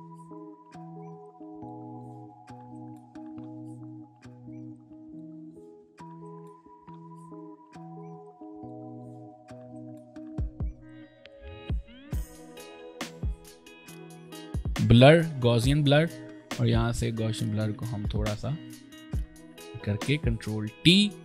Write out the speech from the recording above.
blur, Gaussian blur, और यहाँ से गॉसियन ब्लर को हम थोड़ा सा करके Ctrl T